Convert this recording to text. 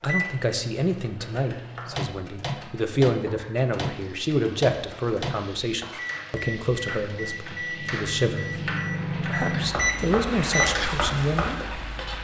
"I don't think I see anything tonight," says Wendy, with a feeling that if Nana were here she would object to further conversation. I came close to her and whispered, through the shiver, "Perhaps there is no such person, Wendy."